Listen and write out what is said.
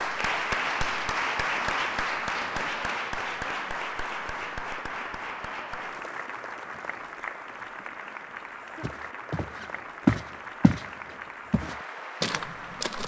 (no speech)